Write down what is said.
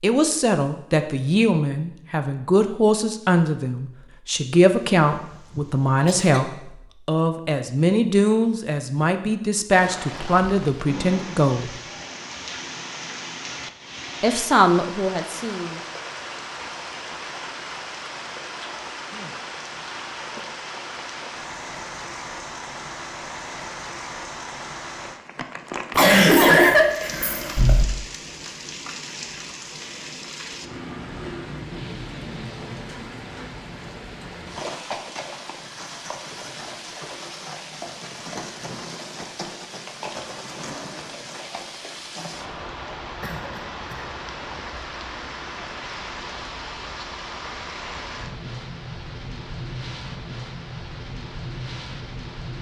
It was settled that the yeomen, having good horses under them, should give account, with the miners' help, of as many Doones as might be dispatched to plunder the pretended gold. If some who had seen